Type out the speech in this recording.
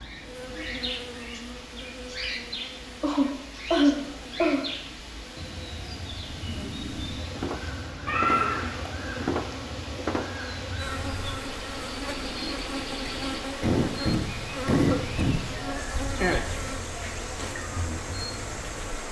(no speech)